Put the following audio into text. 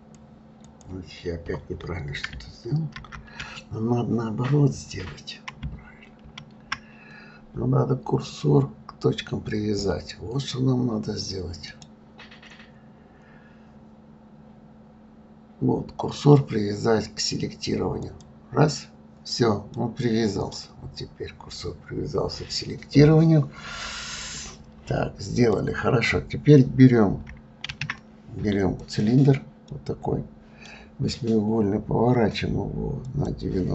Вообще опять неправильно что-то сделал. Надо наоборот сделать. Но надо курсор к точкам привязать. Вот что нам надо сделать. Вот, курсор привязать к селектированию. Раз. Все, он привязался. Вот теперь курсор привязался к селектированию. Так, сделали. Хорошо. Теперь берем цилиндр. Вот такой. Восьмиугольный. Поворачиваем его на 90.